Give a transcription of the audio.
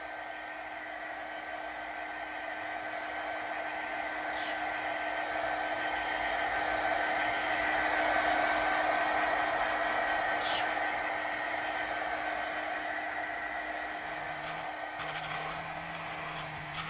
(no speech)